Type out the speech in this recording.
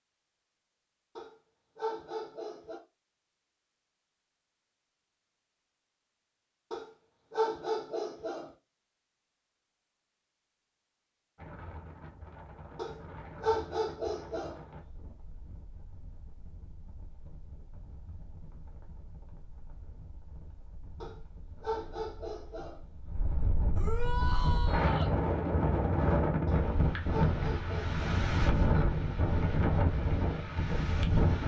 (no speech)